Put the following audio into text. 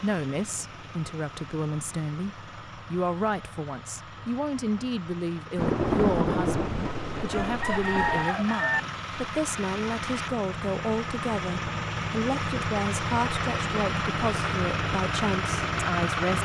"No, miss," interrupted the woman sternly. "You are right for once. You won't indeed believe ill of your husband, but you'll have to believe ill of mine." But this man let his gold go altogether, and left it where his half-stretched rake deposited it by chance. Its eyes rested